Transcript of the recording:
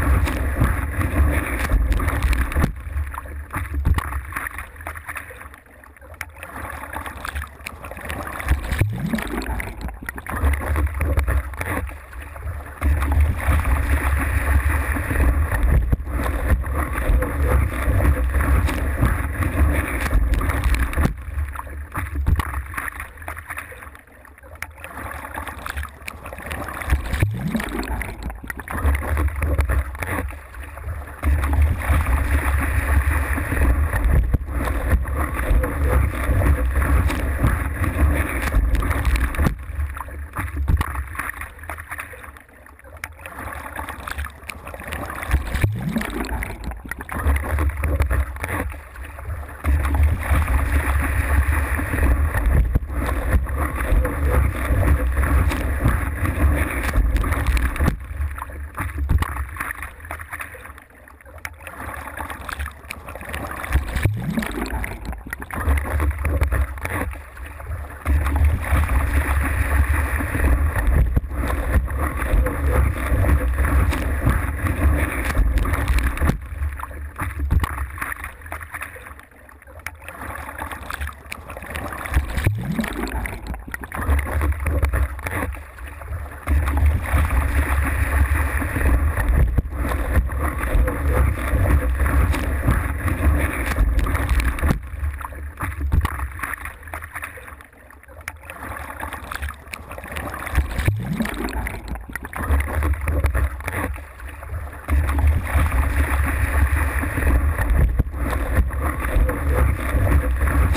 (no speech)